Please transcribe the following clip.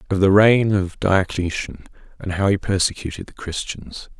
of the reign of Diocletian and how he persecuted the Christians.